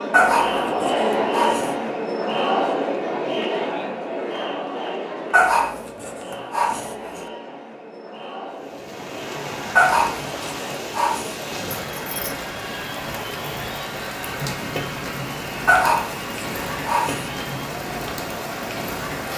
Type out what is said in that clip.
(no speech)